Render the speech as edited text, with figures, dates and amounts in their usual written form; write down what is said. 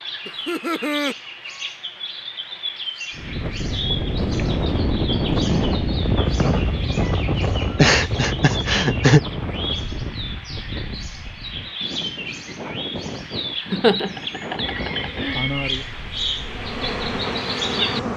(no speech)